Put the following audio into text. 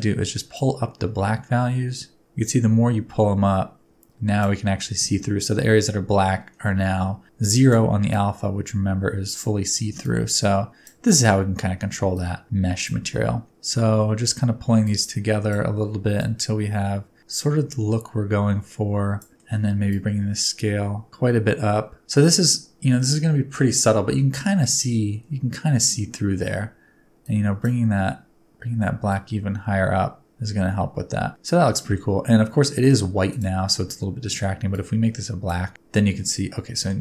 do is just pull up the black values. You can see the more you pull them up, now we can actually see through. So the areas that are black are now 0 on the alpha, which remember is fully see-through. So this is how we can kind of control that mesh material. So just kind of pulling these together a little bit until we have sort of the look we're going for, and then maybe bringing the scale quite a bit up. So this is, this is going to be pretty subtle, but you can kind of see through there. And bringing that black even higher up is going to help with that. So that looks pretty cool. And of course it is white now, so it's a little bit distracting, but if we make this a black, then you can see, okay, so